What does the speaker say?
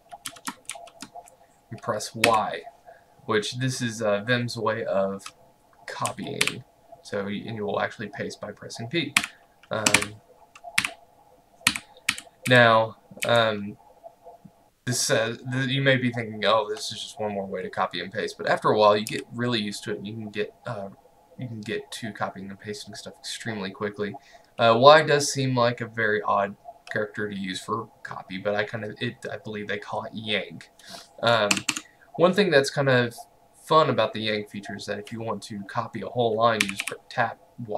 We press Y, which this is Vim's way of copying. So you will actually paste by pressing P. Now, this says, you may be thinking, oh, this is just one more way to copy and paste, but after a while you get really used to it and you can get to copying and pasting stuff extremely quickly. Y does seem like a very odd character to use for copy, but I believe they call it yank. One thing that's kind of fun about the yank feature is that if you want to copy a whole line, you just tap Y